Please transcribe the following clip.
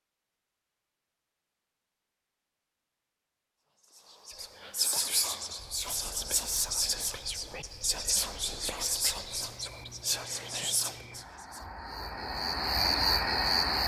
(no speech)